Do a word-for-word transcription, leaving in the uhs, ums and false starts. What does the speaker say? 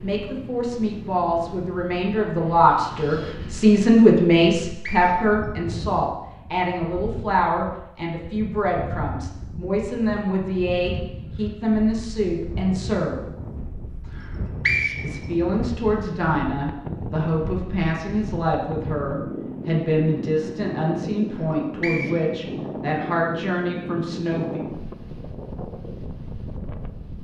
Make the force meatballs with the remainder of the lobster, seasoned with mace, pepper, and salt, adding a little flour and a few breadcrumbs. Moisten them with the egg, heat them in the soup, and serve. His feelings towards Dinah, the hope of passing his life with her, had been the distant, unseen point toward which that hard journey from Snowfield